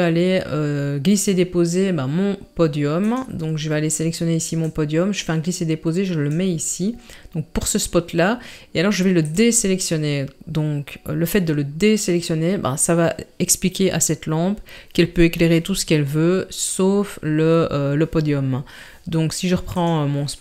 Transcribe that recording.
aller glisser-déposer mon podium. Donc je vais aller sélectionner ici mon podium, je fais un glisser-déposer, je le mets ici, donc pour ce spot là, et alors je vais le désélectionner. Donc le fait de le désélectionner, ça va expliquer à cette lampe qu'elle peut éclairer tout ce qu'elle veut, sauf le podium. Donc si je reprends mon spot,